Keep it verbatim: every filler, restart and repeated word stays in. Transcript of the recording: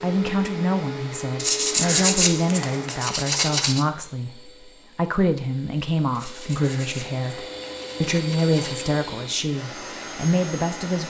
"I've encountered no one," he said, "and I don't believe anybody's about but ourselves and Locksley." "I quitted him, and came off," concluded Richard Hare. Richard nearly as hysterical as she, and made the best of his